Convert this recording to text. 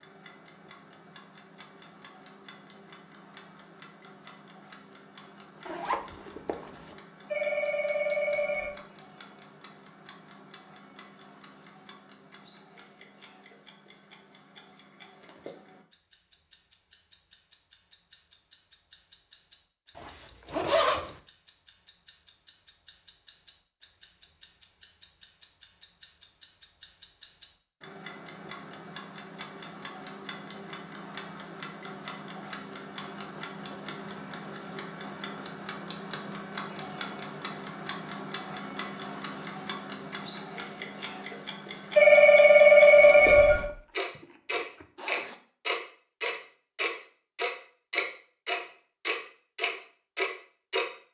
(no speech)